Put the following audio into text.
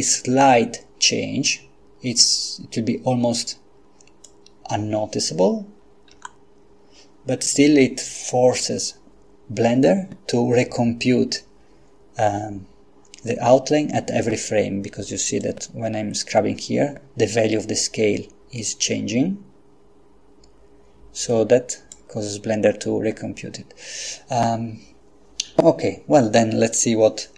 slight change. It will be almost unnoticeable, but still it forces Blender to recompute the outline at every frame, because you see that when I'm scrubbing here, the value of the scale is changing. So that causes Blender to recompute it. Okay, well then let's see what